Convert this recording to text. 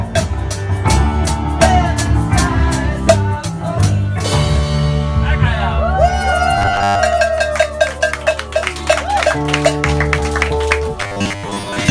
(no speech)